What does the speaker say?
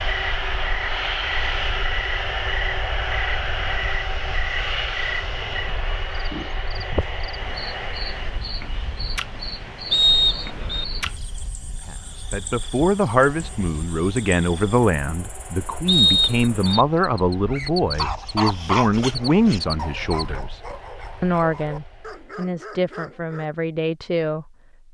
But before the harvest moon rose again over the land, the queen became the mother of a little boy who was born with wings on his shoulders. An organ, and it's different from every day too.